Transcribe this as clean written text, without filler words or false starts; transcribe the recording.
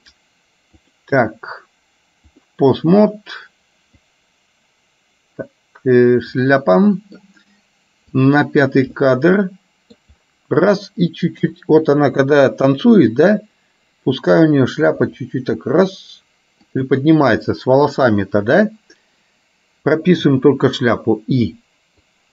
Так, постмод. Шляпа на 5-й кадр. Раз и чуть-чуть. Вот она когда танцует, да, пускай у нее шляпа чуть-чуть так раз приподнимается с волосами-то, да. Прописываем только шляпу и